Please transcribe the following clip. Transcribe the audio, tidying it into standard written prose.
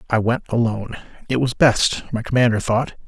I went alone. It was best, my commander thought.